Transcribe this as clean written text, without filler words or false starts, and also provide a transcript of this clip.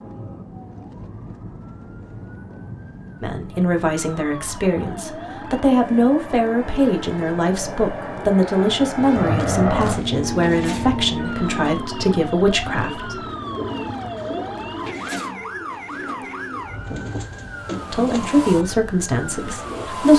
men in revising their experience, that they have no fairer page in their life's book than the delicious memory of some passages wherein affection contrived to give a witchcraft. And trivial circumstances, though